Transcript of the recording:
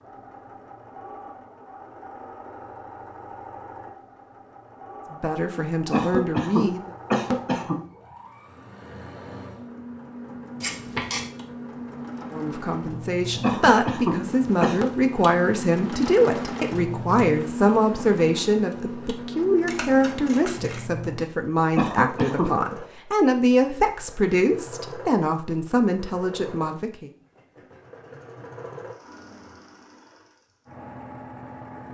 Better for him to learn to read. Form of compensation, but because his mother requires him to do it. It requires some observation of the peculiar characteristics of the different minds acted upon, and of the effects produced, and often some intelligent modification.